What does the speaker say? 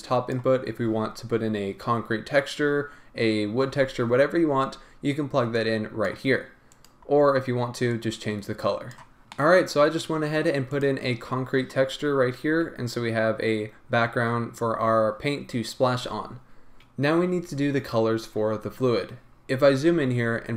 top input. If we want to put in a concrete texture, a wood texture, whatever you want, you can plug that in right here. Or if you want to, just change the color. Alright, so I just went ahead and put in a concrete texture right here, and so we have a background for our paint to splash on. Now we need to do the colors for the fluid. If I zoom in here and